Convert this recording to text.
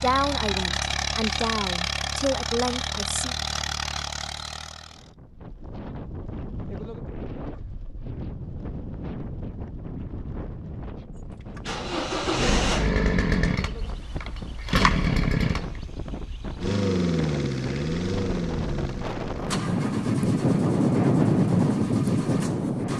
Down I went, and down, till at length I ceased.